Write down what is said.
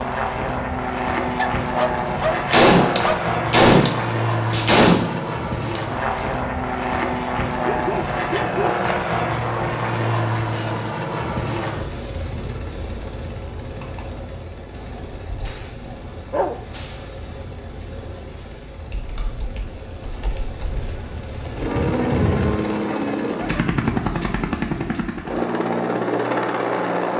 (no speech)